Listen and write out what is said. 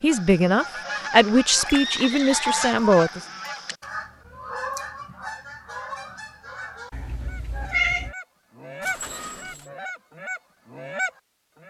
He's big enough. At which speech even Mr. Sambo at the...